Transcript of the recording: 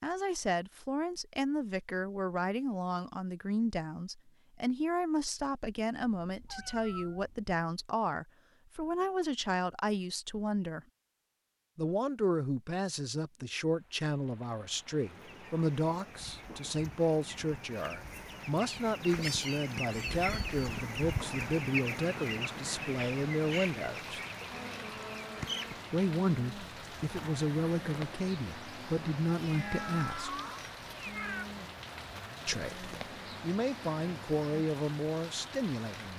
As I said, Florence and the vicar were riding along on the green downs, and here I must stop again a moment to tell you what the downs are, for when I was a child I used to wonder. The wanderer who passes up the short channel of our street, from the docks to St. Paul's churchyard, must not be misled by the character of the books the bibliotecaries display in their windows. Ray wondered if it was a relic of Acadia, but did not like to ask. Trade. You may find Corey of a more stimulating